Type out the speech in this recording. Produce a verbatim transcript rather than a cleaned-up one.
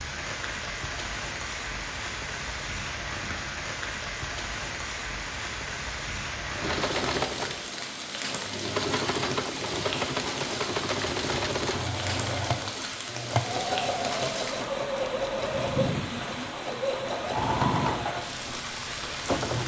(no speech)